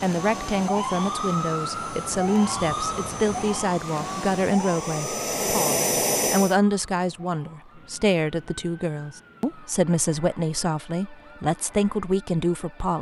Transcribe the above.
and the rectangle from its windows, its saloon steps, its filthy sidewalk, gutter and roadway, paused, and with undisguised wonder, stared at the two girls. "Oh," said Mrs. Whitney softly, "let's think what we can do for Polly."